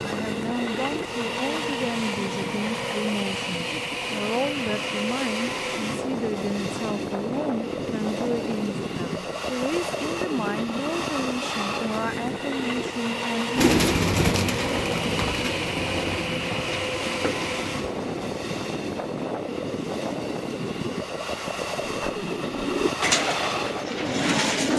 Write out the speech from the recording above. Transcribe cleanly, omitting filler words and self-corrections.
now gone through all the remedies against emotions. The role that the mind, considered in itself alone, can do against them. There is in the mind no volition or affirmation and